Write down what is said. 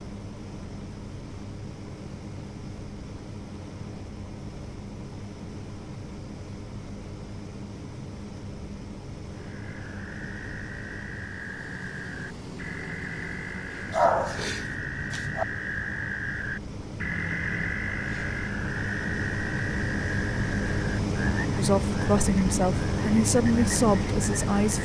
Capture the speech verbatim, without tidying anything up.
He was off crossing himself, and he suddenly sobbed as his eyes